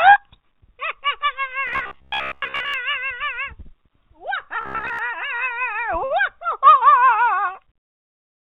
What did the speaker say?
(no speech)